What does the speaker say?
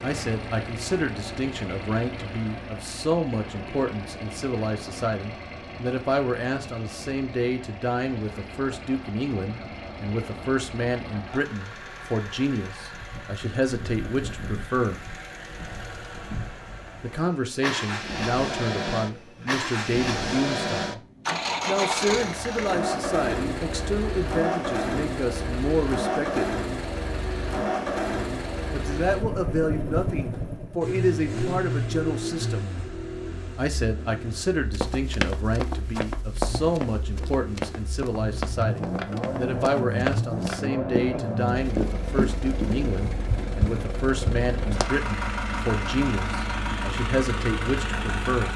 I said I consider distinction of rank to be of so much importance in civilized society that if I were asked on the same day to dine with the first Duke in England and with the first man in Britain for genius, I should hesitate which to prefer. The conversation now turned upon Mr. David Hume's. Now, sir, in civilized society, external advantages make us more respected. But that will avail you nothing, for it is a part of a general system. I said I consider distinction of rank to be of so much importance in civilized society that if I were asked on the same day to dine with the first Duke in England and with the first man in Britain for genius, I should hesitate which to prefer.